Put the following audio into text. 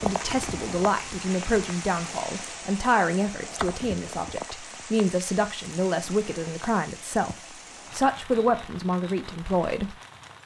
A detestable delight which an approaching downfall, and tiring efforts to attain this object, means of seduction no less wicked than the crime itself. Such were the weapons Marguerite employed.